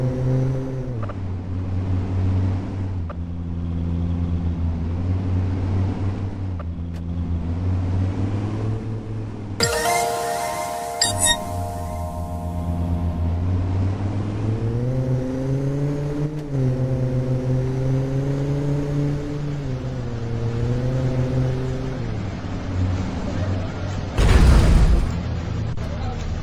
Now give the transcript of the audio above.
(no speech)